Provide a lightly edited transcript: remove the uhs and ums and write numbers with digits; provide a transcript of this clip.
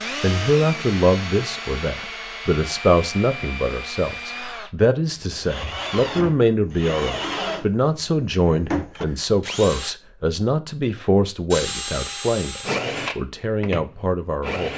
and hereafter love this or that, but espouse nothing but ourselves. That is to say, let the remainder be our own, but not so joined and so close as not to be forced away without flaying us, or tearing out part of our whole.